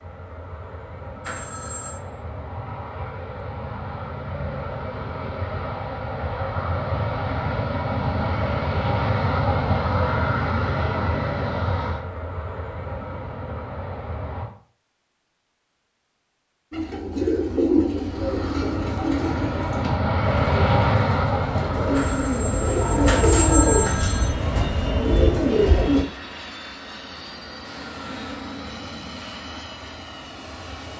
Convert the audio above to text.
(no speech)